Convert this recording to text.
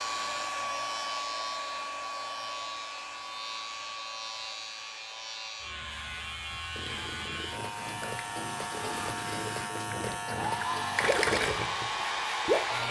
(no speech)